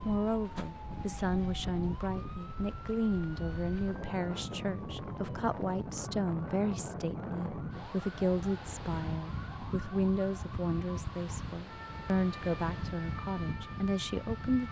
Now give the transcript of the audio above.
Moreover, the sun was shining brightly, and it gleamed over a new parish church of cut white stone, very stately, with a gilded spire, with windows of wondrous lacework. She turned to go back to her cottage, and as she opened the